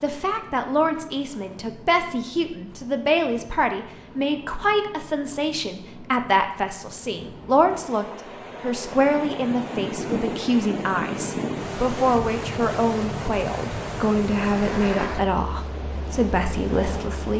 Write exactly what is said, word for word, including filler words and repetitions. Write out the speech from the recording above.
The fact that Lawrence Eastman took Bessie Houghton to the Baileys' party made quite a sensation at that festal scene. Lawrence looked her squarely in the face with accusing eyes, before which her own quailed. "Going to have it made up at all," said Bessie listlessly.